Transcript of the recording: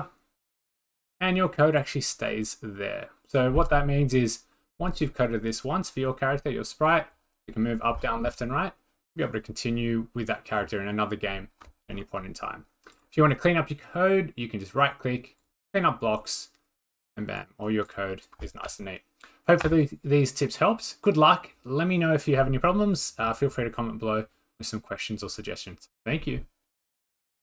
and your code actually stays there. So what that means is once you've coded this once for your character, your sprite, you can move up, down, left, and right, be able to continue with that character in another game at any point in time. If you want to clean up your code, you can just right click, clean up blocks, and bam, all your code is nice and neat. Hopefully these tips helped. Good luck. Let me know if you have any problems. Feel free to comment below with some questions or suggestions. Thank you.